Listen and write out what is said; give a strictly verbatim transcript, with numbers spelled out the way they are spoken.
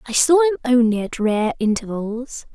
I saw him only at rare intervals.